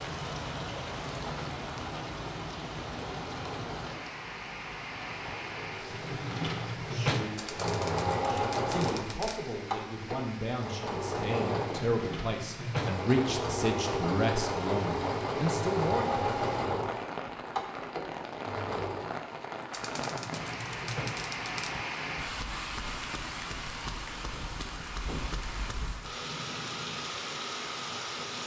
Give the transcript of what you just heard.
It seemed impossible that with one bound she could scale that terrible place and reach the sedged morass beyond, and still more impossible.